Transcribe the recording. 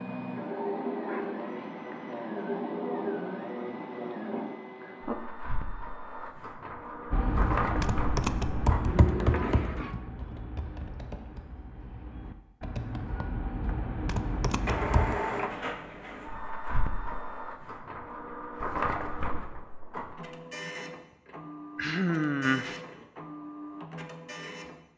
(no speech)